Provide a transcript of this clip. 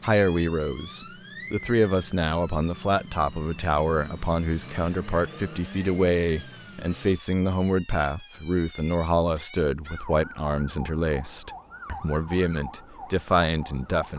Higher we rose, the three of us now upon the flat top of a tower upon whose counterpart 50 feet away and facing the homeward path, Ruth and Norhala stood with white arms interlaced, more vehement, defiant and definite